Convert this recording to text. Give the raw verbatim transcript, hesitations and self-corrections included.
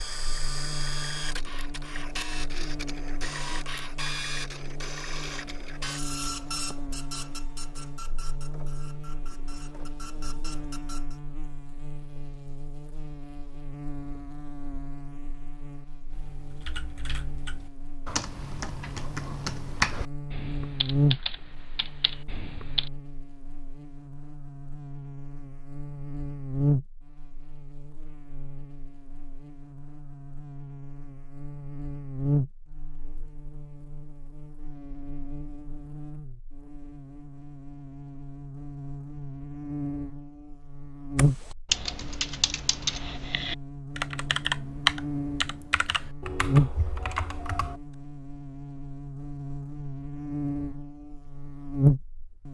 (no speech)